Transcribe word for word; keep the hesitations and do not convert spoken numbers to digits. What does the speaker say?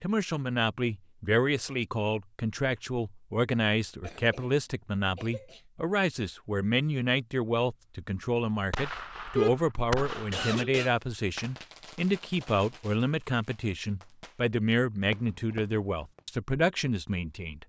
Commercial monopoly, variously called contractual, organized, or capitalistic monopoly, arises where men unite their wealth to control a market, to overpower or intimidate opposition, and to keep out or limit competition by the mere magnitude of their wealth. The production is maintained.